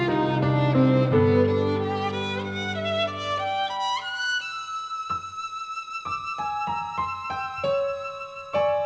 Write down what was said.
(no speech)